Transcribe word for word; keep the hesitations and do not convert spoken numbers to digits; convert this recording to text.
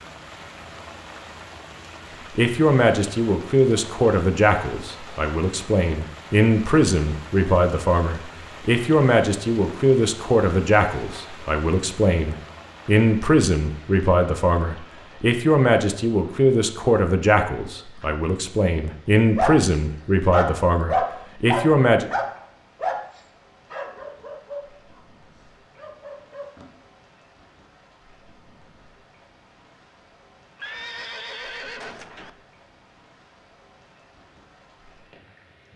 If your majesty will clear this court of the jackals, I will explain. In prison, replied the farmer. If your majesty will clear this court of the jackals, I will explain. In prison, replied the farmer. If your majesty will clear this court of the jackals, I will explain. In prison, replied the farmer. If your majesty...